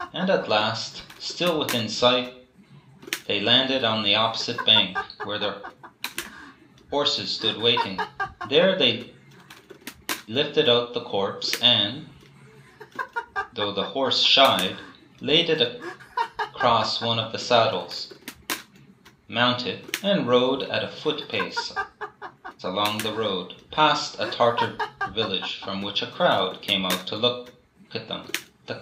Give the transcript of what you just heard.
And at last, still within sight, they landed on the opposite bank where their horses stood waiting. There they lifted out the corpse and, though the horse shied, laid it across one of the saddles, mounted, and rode at a foot pace along the road, past a Tartar village from which a crowd came out to look at them.